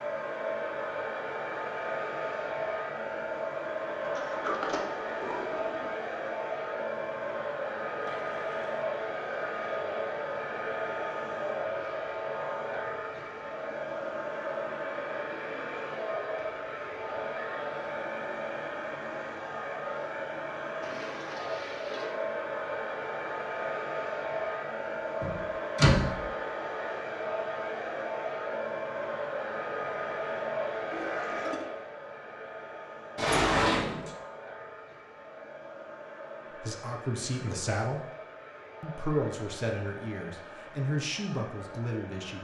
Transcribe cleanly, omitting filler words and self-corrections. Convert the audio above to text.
His awkward seat in the saddle. Pearls were set in her ears, and her shoe buckles glittered as she